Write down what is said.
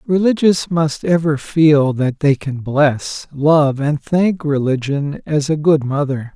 Religious must ever feel that they can bless, love, and thank religion as a good mother.